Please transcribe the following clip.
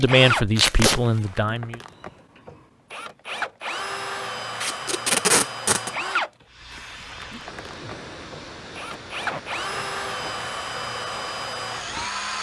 Demand for these people in the dime music.